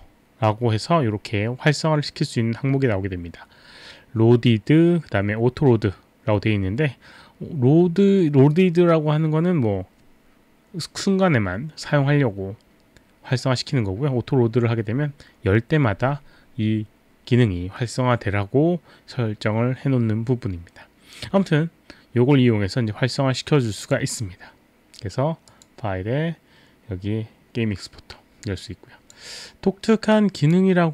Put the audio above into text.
라고 해서 이렇게 활성화를 시킬 수 있는 항목이 나오게 됩니다. 로디드, 그 다음에 오토로드라고 되어 있는데, 로디드라고 하는 거는 뭐 순간에만 사용하려고 활성화시키는 거고요. 오토로드를 하게 되면 열 때마다 이 기능이 활성화되라고 설정을 해 놓는 부분입니다. 아무튼 요걸 이용해서 이제 활성화 시켜줄 수가 있습니다. 그래서 파일에 여기 게임 익스포터 열 수 있고요. 독특한 기능이라고